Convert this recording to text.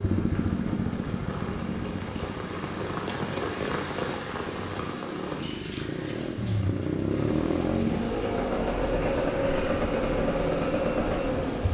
(no speech)